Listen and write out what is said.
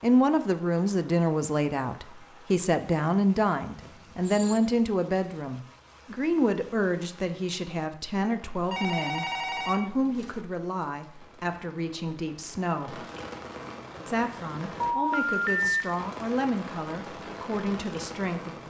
In one of the rooms the dinner was laid out. He sat down and dined, and then went into a bedroom. Greenwood urged that he should have 10 or 12 men on whom he could rely after reaching deep snow. Saffron will make a good straw or lemon color according to the strength of